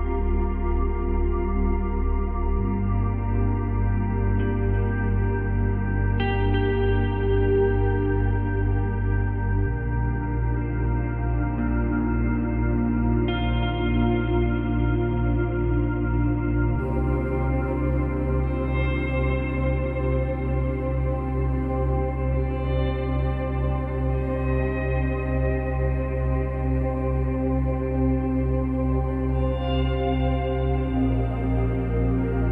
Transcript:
(no speech)